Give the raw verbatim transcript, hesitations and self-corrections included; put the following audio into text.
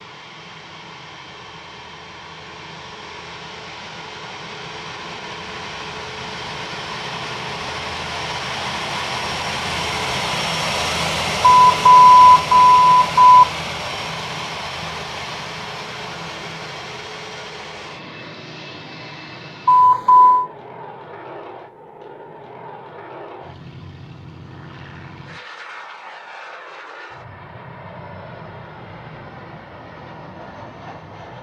(no speech)